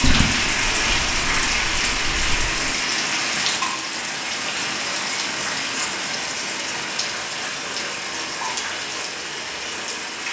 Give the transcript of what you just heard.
(no speech)